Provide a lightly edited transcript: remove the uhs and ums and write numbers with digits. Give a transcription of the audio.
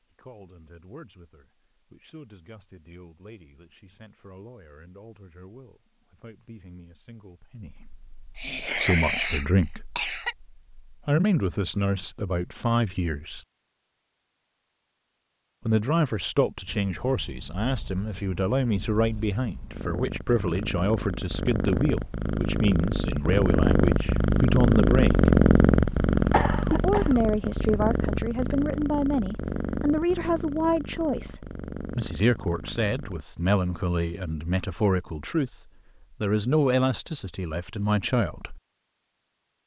He called and had words with her, which so disgusted the old lady that she sent for a lawyer and altered her will, without leaving me a single penny. So much for drink. I remained with this nurse about 5 years. When the driver stopped to change horses, I asked him if he would allow me to ride behind, for which privilege I offered to skid the wheel, which means, in railway language, put on the brake. The ordinary history of our country has been written by many, and the reader has a wide choice. Mrs. Eyrecourt said, with melancholy and metaphorical truth, "There is no elasticity left in my child."